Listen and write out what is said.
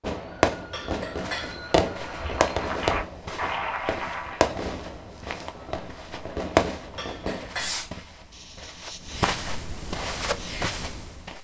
(no speech)